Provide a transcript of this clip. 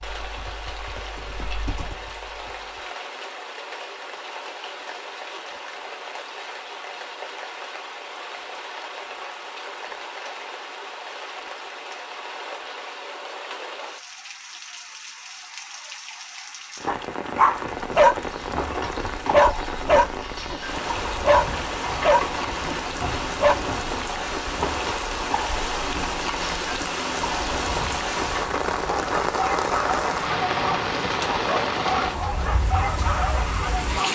(no speech)